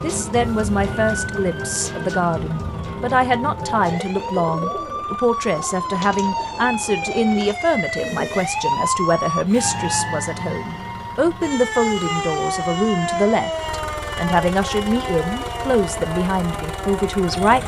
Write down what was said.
This then was my first glimpse of the garden, but I had not time to look long. The portress, after having answered in the affirmative my question as to whether her mistress was at home, opened the folding doors of a room to the left, and having ushered me in, closed them behind me, over to his right